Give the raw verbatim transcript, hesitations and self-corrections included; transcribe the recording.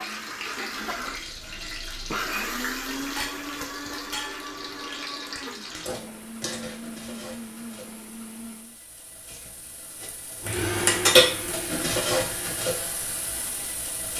(no speech)